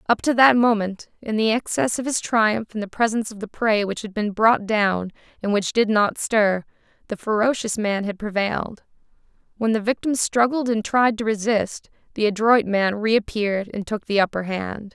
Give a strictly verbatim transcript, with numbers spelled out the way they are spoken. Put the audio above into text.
Up to that moment, in the excess of his triumph in the presence of the prey which had been brought down and which did not stir, the ferocious man had prevailed. When the victim struggled and tried to resist, the adroit man reappeared and took the upper hand.